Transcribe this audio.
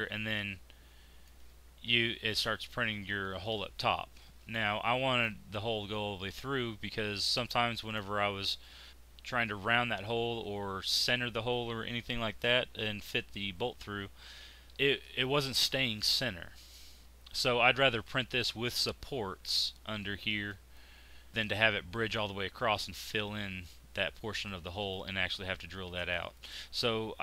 and then it starts printing your hole up top. Now I wanted the hole to go all the way through, because sometimes whenever I was trying to round that hole or center the hole or anything like that and fit the bolt through, it wasn't staying center. So I'd rather print this with supports under here than to have it bridge all the way across and fill in that portion of the hole and actually have to drill that out. So